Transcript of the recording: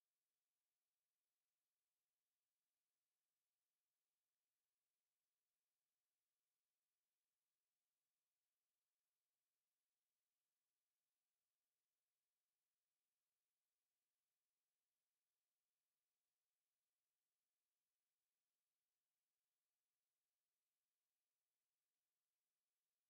(no speech)